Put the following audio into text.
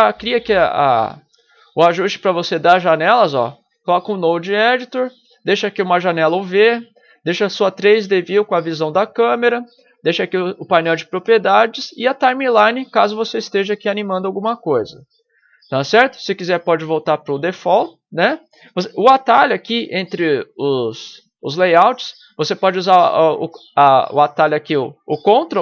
cria aqui o ajuste para você dar janelas, ó. Coloca um Node Editor, deixa aqui uma janela UV, deixa a sua 3D View com a visão da câmera, deixa aqui o painel de propriedades e a timeline, caso você esteja aqui animando alguma coisa. Tá certo? Se quiser pode voltar para o default, né? O atalho aqui entre os layouts, você pode usar o atalho aqui, o Ctrl